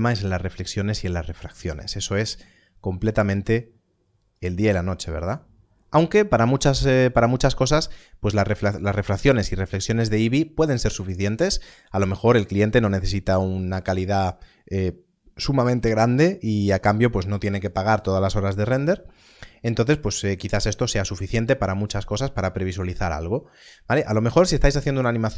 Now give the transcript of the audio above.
más en las reflexiones y en las refracciones. Eso es completamente el día y la noche, ¿verdad? Aunque para muchas cosas, pues las refracciones y reflexiones de IBI pueden ser suficientes. A lo mejor el cliente no necesita una calidad sumamente grande y a cambio pues no tiene que pagar todas las horas de render. Entonces pues quizás esto sea suficiente para muchas cosas, para previsualizar algo, ¿vale? A lo mejor si estáis haciendo una animación